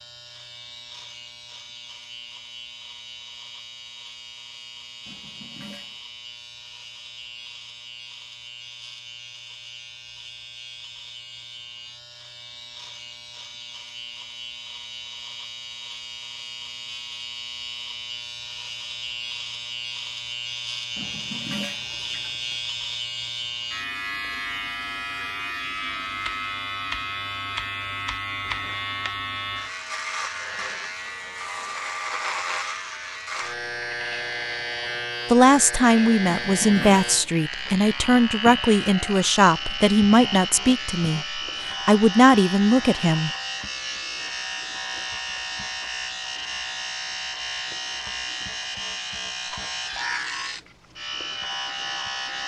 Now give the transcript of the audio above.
The last time we met was in Bath Street, and I turned directly into a shop that he might not speak to me. I would not even look at him.